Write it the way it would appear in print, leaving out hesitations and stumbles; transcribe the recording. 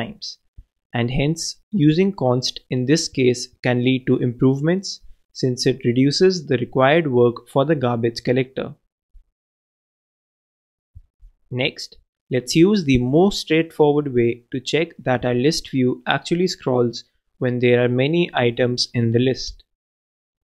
times. And hence, using const in this case can lead to improvements since it reduces the required work for the garbage collector. Next, let's use the most straightforward way to check that our list view actually scrolls when there are many items in the list.